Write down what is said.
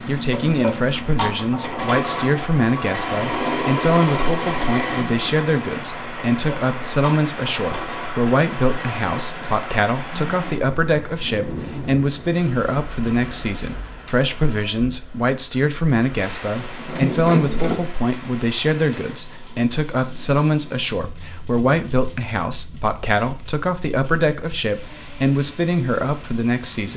You're taking in fresh provisions. White steered for Madagascar, and fell in with Hopeful Point, where they shared their goods, and took up settlements ashore, where White built a house, bought cattle, took off the upper deck of ship, and was fitting her up for the next season. Fresh provisions. White steered for Madagascar, and fell in with Hopeful Point, where they shared their goods, and took up settlements ashore, where White built a house, bought cattle, took off the upper deck of ship, and was fitting her up for the next season.